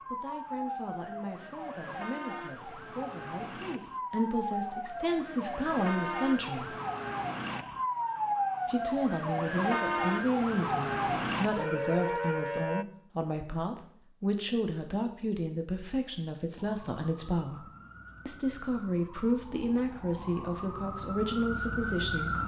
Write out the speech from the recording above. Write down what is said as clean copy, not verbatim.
But thy grandfather and my father, Amenhotep, was a high priest and possessed extensive power in this country. She turned on me with a look of angry amazement, not undeserved, I must own, on my part, which showed her dark beauty in the perfection of its lustre and its power. This discovery proved the inaccuracy of Lecoq's original suppositions.